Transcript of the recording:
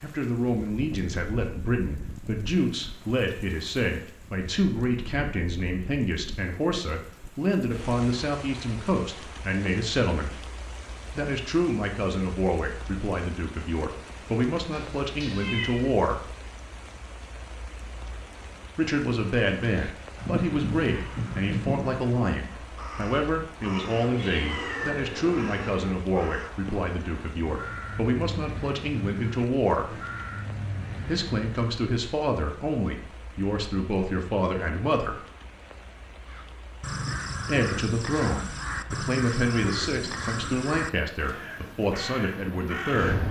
After the Roman legions had left Britain, the Jutes, led, it is said, by two great captains named Hengist and Horsa, landed upon the southeastern coast and made a settlement. "That is true, my cousin of Warwick," replied the Duke of York, "but we must not plunge England into war." Richard was a bad man, but he was brave, and he fought like a lion. However, it was all in vain. "That is true, my cousin of Warwick," replied the Duke of York, "but we must not plunge England into war. His claim comes to his father only, yours through both your father and mother. Heir to the throne. The claim of Henry VI comes through Lancaster, the fourth son of Edward III,